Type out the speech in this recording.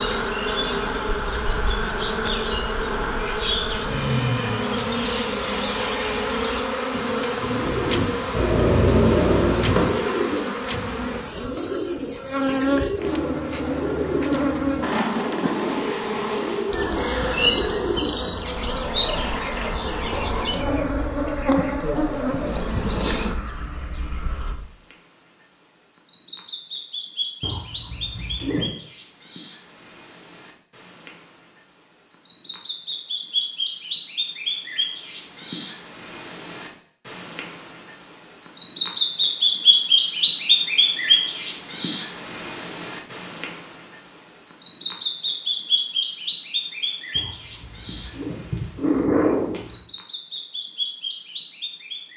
(no speech)